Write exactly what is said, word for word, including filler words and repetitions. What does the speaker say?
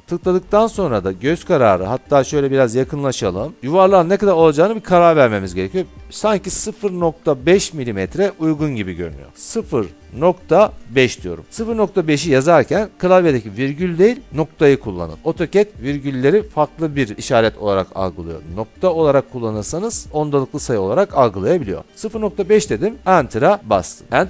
Tıkladıktan sonra da göz kararı, hatta şöyle biraz yakınlaşalım. Yuvarlağın ne kadar olacağını bir karar vermemiz gerekiyor. Sanki sıfır nokta beş milimetre uygun gibi görünüyor. sıfır nokta beş diyorum. sıfır nokta beşi yazarken klavyedeki virgül değil noktayı kullanın. AutoCAD virgülleri farklı bir işaret olarak algılıyor. Nokta olarak kullanırsanız ondalıklı sayı olarak algılayabiliyor. sıfır nokta beş dedim. Enter'a bastım. Enter